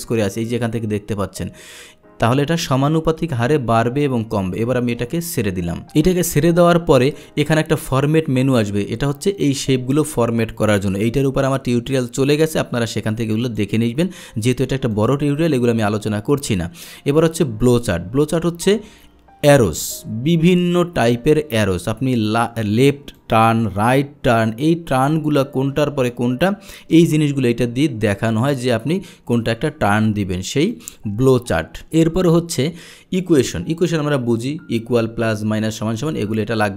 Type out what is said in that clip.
করে আছে, এই যে এখান থেকে দেখতে পাচ্ছেন। তাহলে এটা সমানুপাতিক হারে বাড়বে এবং কমবে। এবার আমি এটাকে ছেড়ে দিলাম। এটাকে ছেড়ে দেওয়ার পরে এখানে একটা ফরম্যাট মেনু আসবে, এটা হচ্ছে এই শেপগুলো ফরম্যাট করার জন্য। এইটার উপর আমার টিউটোরিয়াল চলে গেছে, আপনারা সেখান থেকে এগুলো দেখে নেবেন, যেহেতু এটা একটা বড় টিউটোরিয়াল, এগুলো আমি আলোচনা করছি না। এবার হচ্ছে ব্লো চার্ট। ব্লো চার্ট হচ্ছে অ্যারোস, বিভিন্ন টাইপের অ্যারোস। আপনি লেফট টার্ন, রাইট টার্ন, এই টার্নগুলো কোনটার পরে কোনটা, এই জিনিসগুলো এটা দিয়ে দেখানো হয় যে আপনি কোনটা একটা টার্ন দিবেন, সেই ব্লো চার্ট। এরপরে হচ্ছে ইকুয়েশন। ইকুয়েশন আমরা বুঝি, ইকুয়াল প্লাস মাইনাস সমান সমান, এগুলো এটা লাগবে।